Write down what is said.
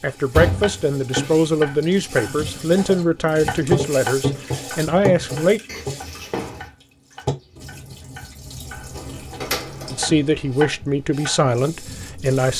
After breakfast and the disposal of the newspapers, Linton retired to his letters, and I asked Leighton to see that he wished me to be silent, and I